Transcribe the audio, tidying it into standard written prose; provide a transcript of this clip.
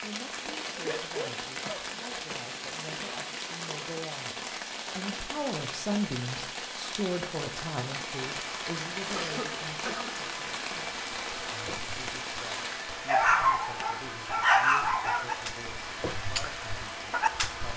And the power of sunbeams, stored for a time in food, is liberated